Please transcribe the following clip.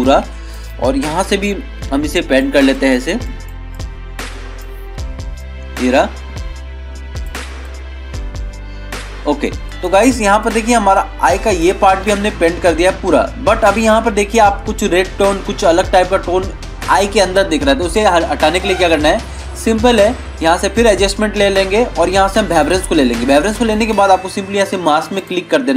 पूरा। और यहाँ से भी हम इसे पेंट कर लेते हैं ऐसे, ये रहा। ओके, तो गाइस यहाँ पर देखिए हमारा आई का ये पार्ट भी हमने पेंट कर दिया पूरा। बट अभी यहाँ पर देखिए आप कुछ रेड टोन, कुछ अलग टाइप का टोन आई के अंदर दिख रहा है, तो उसे हटाने के लिए क्या करना है, सिंपल है, यहाँ से फिर एडजस्टमेंट ले लेंगे और यहाँ से हम वाइब्रेंस को ले लेंगे। वाइब्रेंस को लेने के बाद आपको सिंपली यहाँ से मास्क में क्लिक कर देना